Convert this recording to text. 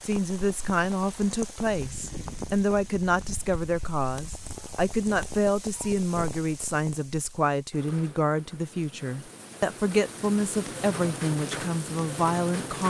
Scenes of this kind often took place, and though I could not discover their cause, I could not fail to see in Marguerite signs of disquietude in regard to the future, that forgetfulness of everything which comes of a violent